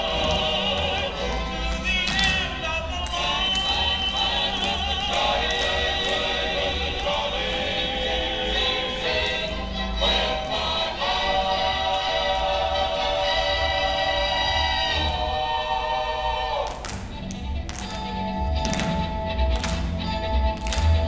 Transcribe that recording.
(no speech)